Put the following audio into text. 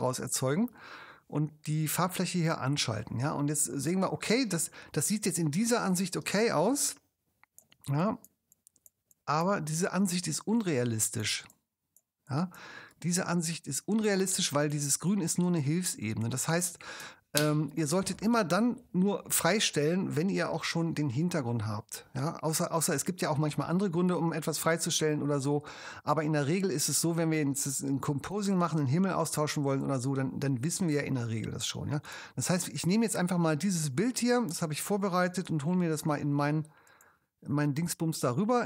raus erzeugen und die Farbfläche hier anschalten. Ja, und jetzt sehen wir, okay, das sieht jetzt in dieser Ansicht okay aus. Ja, aber diese Ansicht ist unrealistisch. Ja, diese Ansicht ist unrealistisch, weil dieses Grün ist nur eine Hilfsebene. Das heißt, ihr solltet immer dann nur freistellen, wenn ihr auch schon den Hintergrund habt. Ja, außer es gibt ja auch manchmal andere Gründe, um etwas freizustellen oder so. Aber in der Regel ist es so, wenn wir jetzt ein Composing machen, einen Himmel austauschen wollen oder so, dann wissen wir ja in der Regel das schon. Ja? Das heißt, ich nehme jetzt einfach mal dieses Bild hier, das habe ich vorbereitet und hole mir das mal in mein Dingsbums darüber,